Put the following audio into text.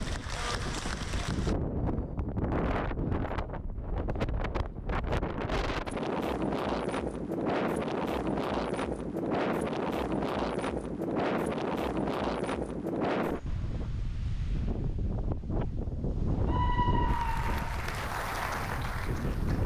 (no speech)